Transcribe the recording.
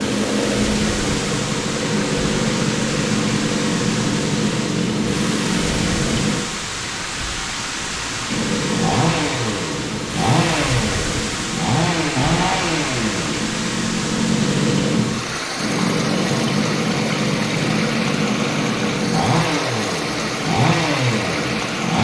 (no speech)